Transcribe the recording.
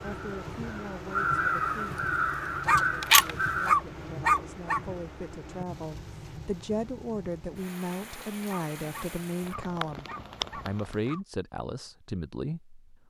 After a few more words with the king, was now fully fit to travel, the Jed ordered that we mount and ride after the main column. "I'm afraid," said Alice timidly,